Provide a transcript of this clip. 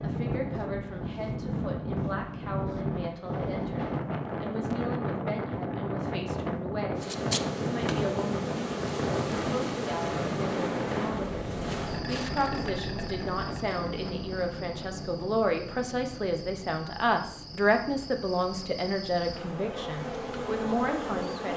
A figure covered from head to foot in black cowl and mantle had entered, and was kneeling with bent head and with face turned away. It might be a woman weeping, but he closely eyed the window with confidence. These propositions did not sound in the ear of Francesco Valori precisely as they sound to us. Directness that belongs to energetic conviction, we're the more inclined to credit